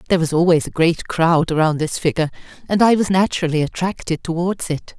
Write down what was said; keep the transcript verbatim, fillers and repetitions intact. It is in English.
There was always a great crowd around this figure, and I was naturally attracted towards it.